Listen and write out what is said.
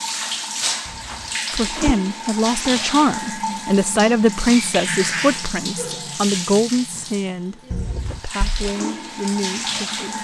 for him have lost their charm, and the sight of the princess's footprints on the golden sand, the pathway renewed the